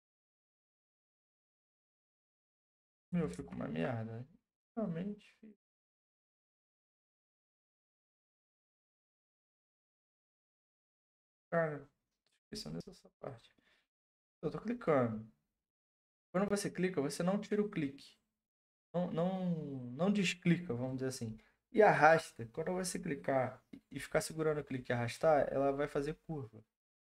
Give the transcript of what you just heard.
Eu fico uma merda. Realmente fico. Cara, esquecendo dessa parte. Eu tô clicando. Quando você clica, você não tira o clique. Não desclica, vamos dizer assim. E arrasta. Quando você clicar e ficar segurando o clique e arrastar, ela vai fazer curva.